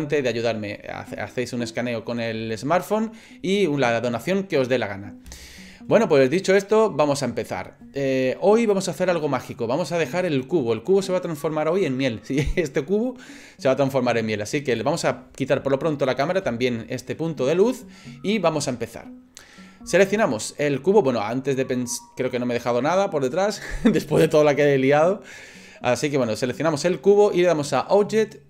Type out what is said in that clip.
de ayudarme. Hacéis un escaneo con el smartphone y la donación que os dé la gana. Bueno, pues dicho esto, vamos a empezar. Hoy vamos a hacer algo mágico. Vamos a dejar el cubo. El cubo se va a transformar hoy en miel. ¿Sí? Este cubo se va a transformar en miel. Así que le vamos a quitar por lo pronto la cámara, también este punto de luz, y vamos a empezar. Seleccionamos el cubo. Bueno, antes de creo que no me he dejado nada por detrás, después de todo lo que he liado. Así que bueno, seleccionamos el cubo y le damos a Object,